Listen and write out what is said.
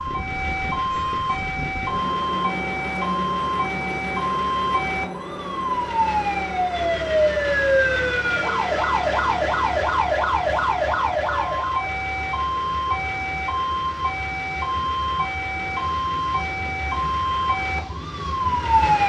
(no speech)